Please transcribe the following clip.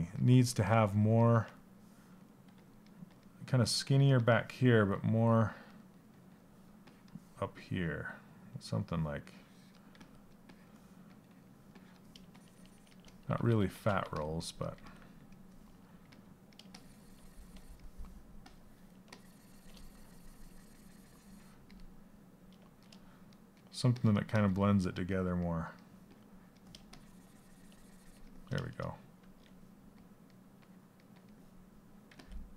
needs to have more, kind of skinnier back here, but more up here. Something like, not really fat rolls, but something that kind of blends it together more. There we go.